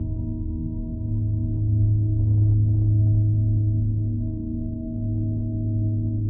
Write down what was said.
(no speech)